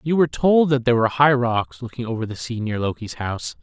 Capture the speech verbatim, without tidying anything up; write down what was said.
You were told that there were high rocks looking over the sea near Loki's house.